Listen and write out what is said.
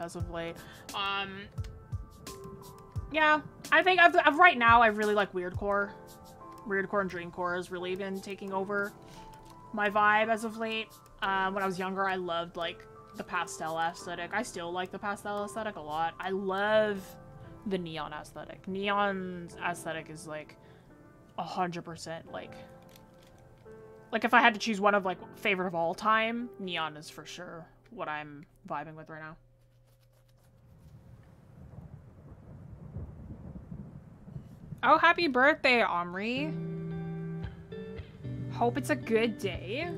as of late. Yeah, I think right now I really like Weirdcore. Weirdcore and Dreamcore has really been taking over my vibe as of late. When I was younger, I loved like the pastel aesthetic. I still like the pastel aesthetic a lot. I love the neon aesthetic. Neon's aesthetic is like 100% like if I had to choose one of like favorite of all time, neon is for sure what I'm vibing with right now. Oh, happy birthday, Omri. Hope it's a good day.